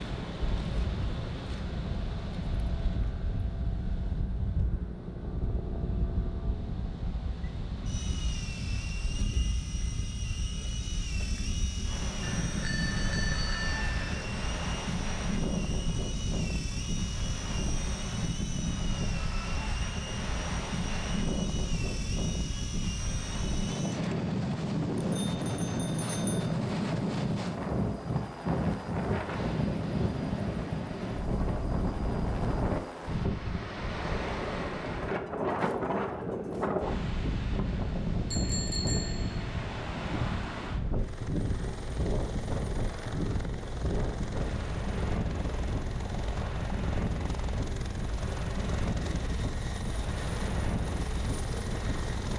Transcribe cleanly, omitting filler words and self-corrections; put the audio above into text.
(no speech)